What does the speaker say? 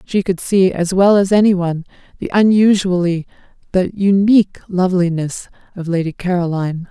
She could see, as well as anyone, the unique loveliness of Lady Caroline.